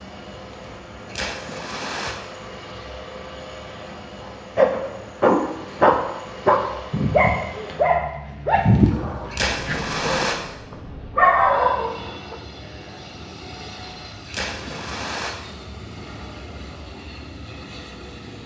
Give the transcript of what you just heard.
(no speech)